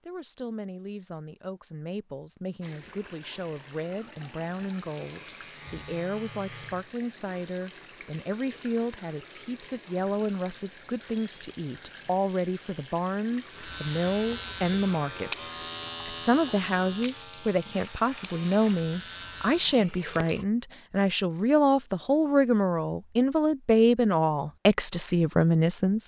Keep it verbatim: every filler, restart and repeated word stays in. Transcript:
There were still many leaves on the oaks and maples, making a goodly show of red and brown and gold. The air was like sparkling cider, and every field had its heaps of yellow and russet good things to eat, all ready for the barns, the mills, and the markets. At some of the houses, where they can't possibly know me, I shan't be frightened, and I shall reel off the whole rigmarole, invalid, babe, and all. Ecstasy of reminiscence!